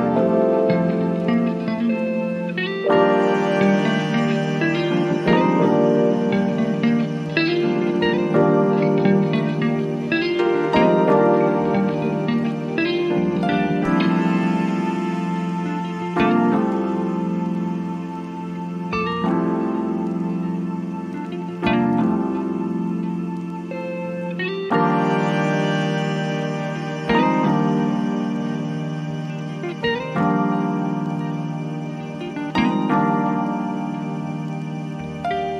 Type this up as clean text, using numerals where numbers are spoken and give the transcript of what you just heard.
(no speech)